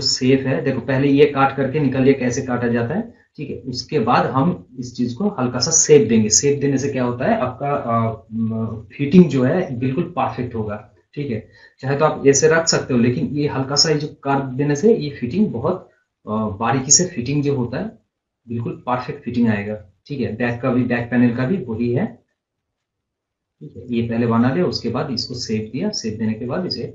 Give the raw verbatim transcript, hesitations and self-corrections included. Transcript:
Safe है। देखो पहले ये काट करके निकालिए कैसे काटा जाता है, ठीक है। उसके बाद हम इस चीज को हल्का सा सेप देंगे। सेप देने से क्या होता है, आपका फिटिंग जो है बिल्कुल परफेक्ट होगा, ठीक है। चाहे तो आप ऐसे रख सकते हो, लेकिन ये हल्का सा जो कर्व देने से ये फिटिंग बहुत बारीकी से फिटिंग जो होता है बिल्कुल परफेक्ट फिटिंग आएगा, ठीक है। बैक का भी, बैक पैनल का भी वही है, ठीक है। ये पहले बना लिया, उसके बाद इसको सेप दिया। सेप देने के बाद इसे